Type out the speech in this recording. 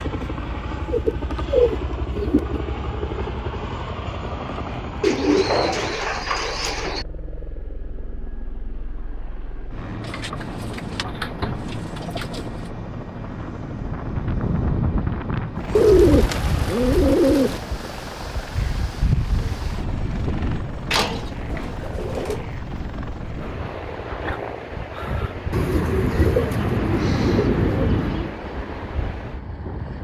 (no speech)